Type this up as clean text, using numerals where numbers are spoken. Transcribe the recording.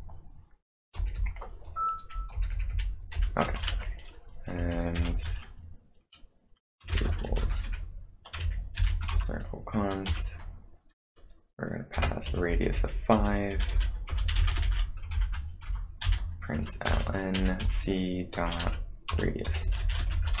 Okay, and z equals circle const. We're going to pass a radius of 5. Print ln c dot radius.